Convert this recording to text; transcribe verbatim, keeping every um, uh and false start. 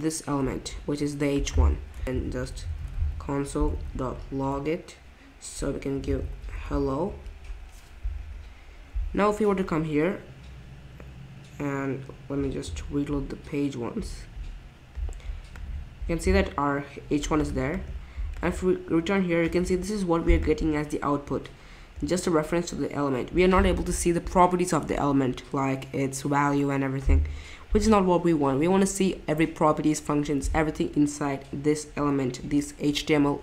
this element, which is the H one, and just console.log it, so we can give hello. Now if we were to come here, and let me just reload the page once, you can see that our H one is there. And if we return here, you can see this is what we are getting as the output, just a reference to the element. We are not able to see the properties of the element, like its value and everything, which is not what we want. We want to see every properties, functions, everything inside this element, this H T M L